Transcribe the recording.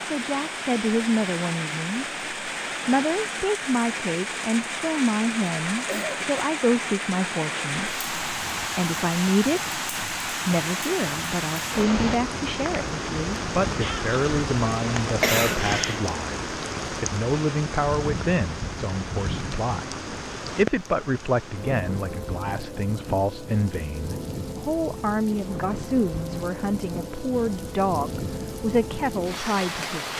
So Jack said to his mother one evening, "Mother, bake my cake and kill my hen, so I go seek my fortune. And if I need it, never fear, but I'll soon be back to share it with you." But if verily the mind doth all passive lies, if no living power within its own course flies, if it but reflect again like a glass things false and vain. A whole army of gossoons were hunting a poor dog with a kettle tied to his